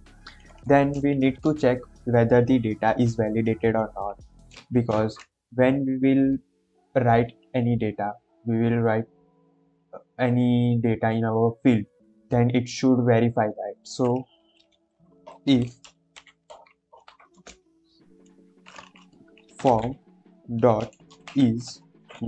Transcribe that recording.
Then we need to check whether the data is validated or not, because when we will write any data, in our field, then it should verify that. So if form dot is